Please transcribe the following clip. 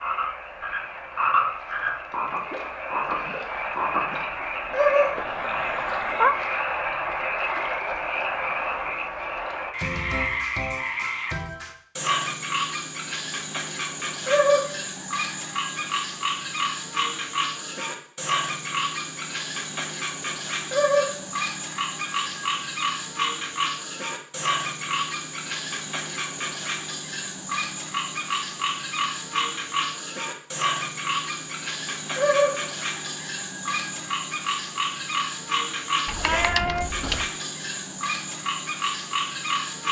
(no speech)